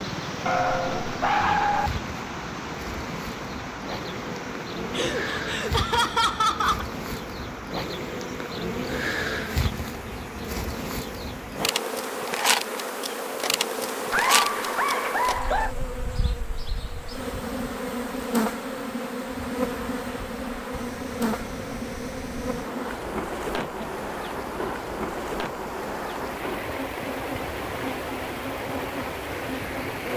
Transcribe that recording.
(no speech)